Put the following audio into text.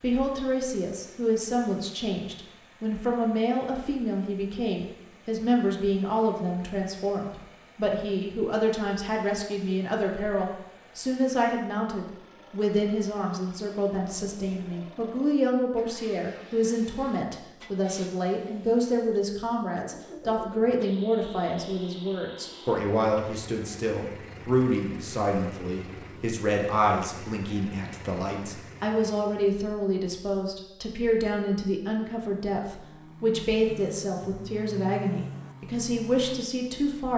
Behold Tiresias, who his semblance changed, when from a male a female he became, his members being all of them transformed. But he, who other times had rescued me in other peril, soon as I had mounted, within his arms encircled and sustained me. Or Gulielmo Borsier, who is in torment with us of late, and goes there with his comrades, doth greatly mortify us with his words. For a while he stood still, brooding silently, his red eyes blinking at the light. I was already thoroughly disposed to peer down into the uncovered depth, which bathed itself with tears of agony, because he wished to see too far